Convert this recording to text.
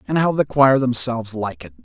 and how the choir themselves like it.